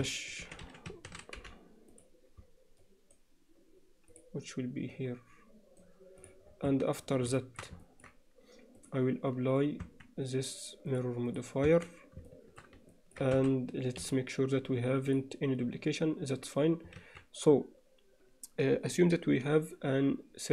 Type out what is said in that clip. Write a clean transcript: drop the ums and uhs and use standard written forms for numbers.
which will be here, and after that I will apply this mirror modifier, and let's make sure that we haven't any duplication. That's fine. So assume that we have an